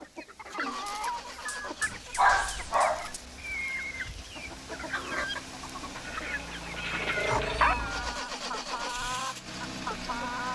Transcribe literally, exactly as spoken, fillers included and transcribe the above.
(no speech)